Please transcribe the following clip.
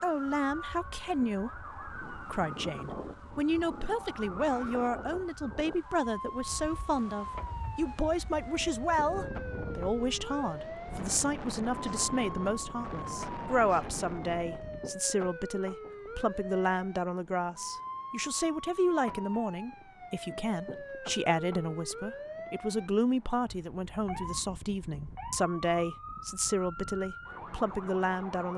"Oh, Lamb, how can you?" cried Jane, "when you know perfectly well you're our own little baby brother that we're so fond of." "You boys might wish as well." They all wished hard, for the sight was enough to dismay the most heartless. "Grow up some day," said Cyril bitterly, plumping the lamb down on the grass. "You shall say whatever you like in the morning, if you can," she added in a whisper. It was a gloomy party that went home through the soft evening. "Some day," said Cyril bitterly, plumping the lamb down on the